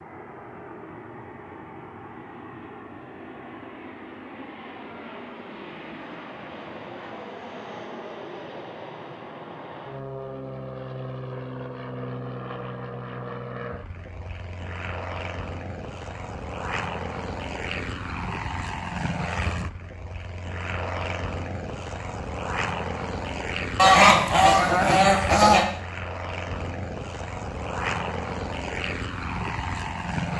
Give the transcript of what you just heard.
(no speech)